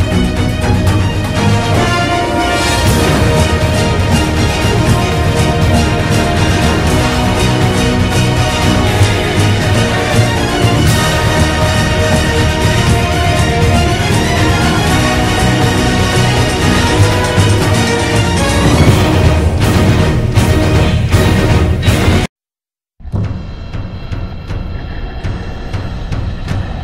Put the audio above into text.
(no speech)